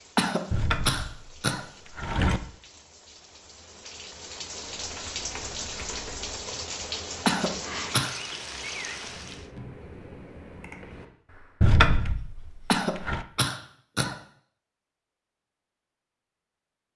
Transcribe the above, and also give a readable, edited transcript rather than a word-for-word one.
(no speech)